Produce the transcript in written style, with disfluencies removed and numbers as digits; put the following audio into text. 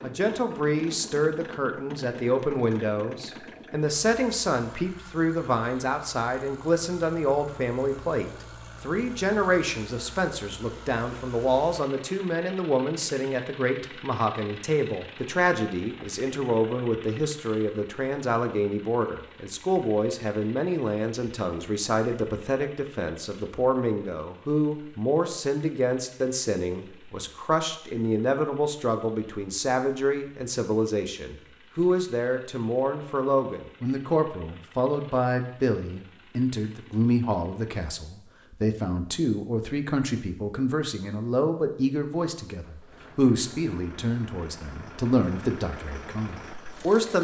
A gentle breeze stirred the curtains at the open windows, and the setting sun peeped through the vines outside and glistened on the old family plate. 3 generations of Spencers looked down from the walls on the 2 men and the woman sitting at the great mahogany table. The tragedy is interwoven with the history of the trans Allegheny border, and schoolboys have in many lands and tongues recited the pathetic defense of the poor Mingo who, more sinned against than sinning, was crushed in the inevitable struggle between savagery and civilization. Who is there to mourn for Logan? When the corporal, followed by Billy, entered the gloomy hall of the castle, they found 2 or 3 country people conversing in a low but eager voice together, who speedily turned towards them to learn if the doctor had come. "Where's the